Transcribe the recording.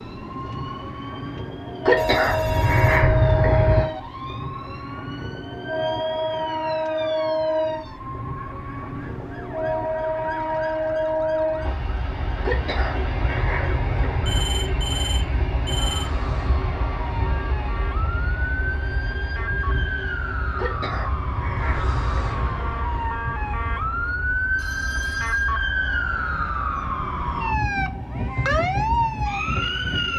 (no speech)